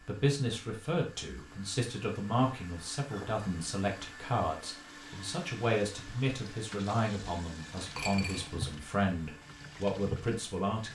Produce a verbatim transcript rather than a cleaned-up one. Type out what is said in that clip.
The business referred to consisted of the marking of several dozen selected cards in such a way as to permit of his relying upon them as upon his bosom friend. What were the principal articles